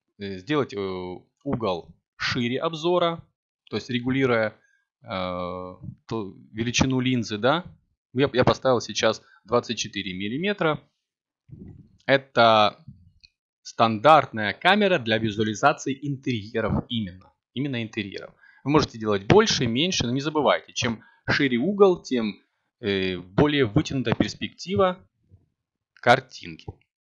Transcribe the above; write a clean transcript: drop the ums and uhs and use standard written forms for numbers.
сделать угол шире обзора, то есть регулируя величину линзы, да, я поставил сейчас 24 мм. Это стандартная камера для визуализации интерьеров, именно интерьеров. Вы можете делать больше, меньше, но не забывайте, чем шире угол, тем более вытянутая перспектива картинки.